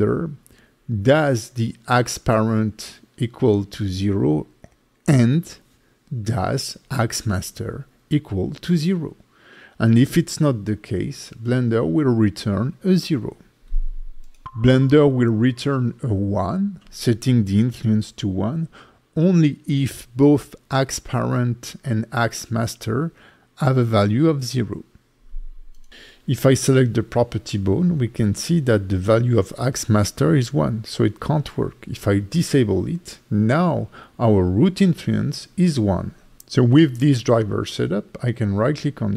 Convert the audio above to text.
does the Ax parent equal to 0 and does Ax master equal to 0? And if it's not the case, Blender will return a 0. Blender will return a 1, setting the influence to 1, only if both Ax parent and Ax master have a value of 0. If I select the property bone, we can see that the value of Ax master is 1, so it can't work. If I disable it, now our root influence is 1. So with this driver setup, I can right-click on